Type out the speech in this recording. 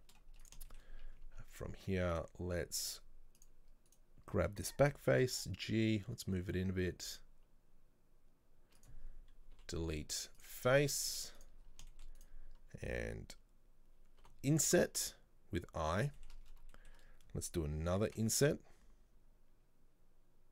From here, let's grab this back face, G, let's move it in a bit. Delete face and inset with I. Let's do another inset.